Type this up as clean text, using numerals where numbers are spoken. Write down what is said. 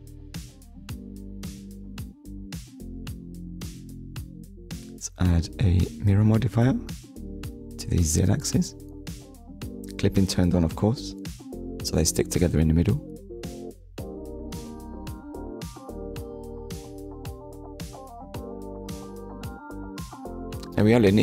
Let's add a mirror modifier to the Z-axis. Clipping turned on, of course, so they stick together in the middle. And we only need